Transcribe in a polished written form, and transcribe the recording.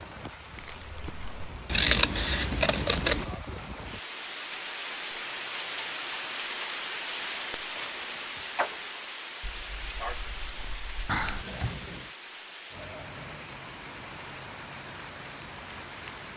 (no speech)